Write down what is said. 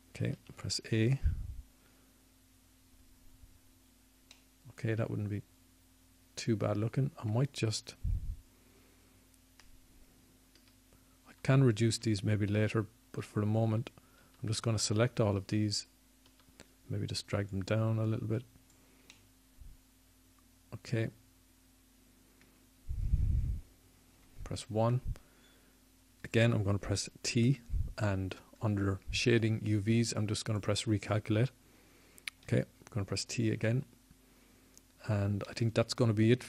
Okay, press A. Okay, that wouldn't be too bad looking. I might just, I can reduce these maybe later, but for the moment I'm just going to select all of these, maybe just drag them down a little bit. Okay, press 1. Again, I'm going to press T, and under shading UVs I'm just going to press recalculate. Okay, I'm going to press T again, and I think that's going to be it